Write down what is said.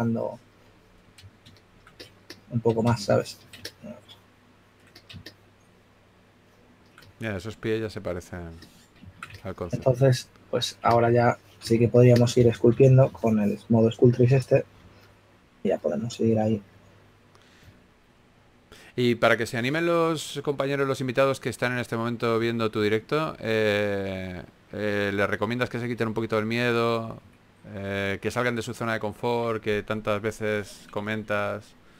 un poco más, ¿sabes? Ya, esos pies ya se parecen al concepto. Entonces, pues ahora ya sí que podríamos ir esculpiendo con el modo Sculptris este. Y ya podemos seguir ahí. Y para que se animen los compañeros, los invitados que están en este momento viendo tu directo, ¿les recomiendas que se quiten un poquito el miedo? Que salgan de su zona de confort, que tantas veces comentas.